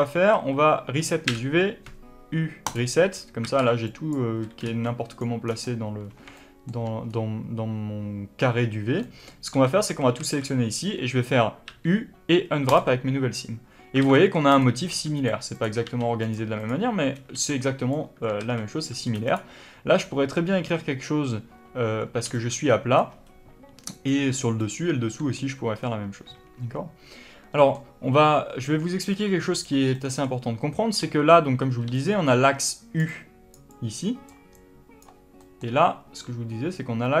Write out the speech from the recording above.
va faire, on va reset les UV, U reset, comme ça là j'ai tout qui est n'importe comment placé dans mon carré d'UV. Ce qu'on va faire, c'est qu'on va tout sélectionner ici, et je vais faire U et unwrap avec mes nouvelles cimes. Et vous voyez qu'on a un motif similaire, c'est pas exactement organisé de la même manière, mais c'est exactement la même chose, c'est similaire. Là je pourrais très bien écrire quelque chose, parce que je suis à plat, et sur le dessus et le dessous aussi je pourrais faire la même chose. D'accord ? Alors, je vais vous expliquer quelque chose qui est assez important de comprendre, c'est que là, donc comme je vous le disais, on a l'axe U ici, et là, ce que je vous disais, c'est qu'on a l'axe